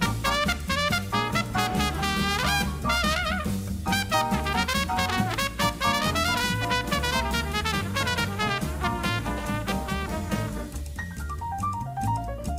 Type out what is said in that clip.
(no speech)